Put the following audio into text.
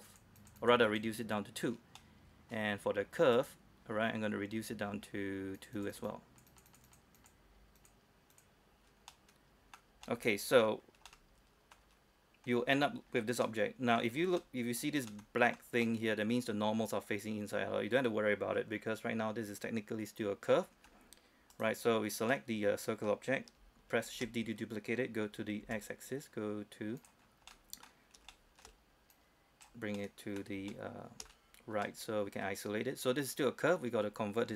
or rather reduce it down to 2. And for the curve, alright, I'm going to reduce it down to 2 as well. Okay, so you'll end up with this object. Now if you see this black thing here, that means the normals are facing inside out. You don't have to worry about it, because right now this is technically still a curve. Right, so we select the circle object, press Shift D to duplicate it, go to the x-axis, bring it to the right so we can isolate it. So this is still a curve. We got to convert this